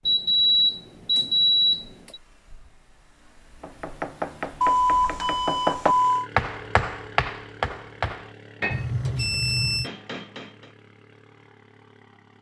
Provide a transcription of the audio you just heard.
(no speech)